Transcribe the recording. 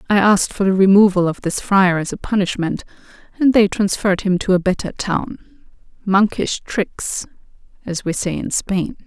I asked for the removal of this friar as a punishment, and they transferred him to a better town. Monkish tricks, as we say in Spain.